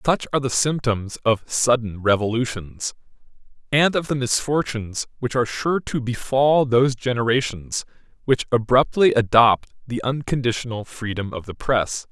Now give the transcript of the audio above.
Such are the symptoms of sudden revolutions, and of the misfortunes which are sure to befall those generations which abruptly adopt the unconditional freedom of the press.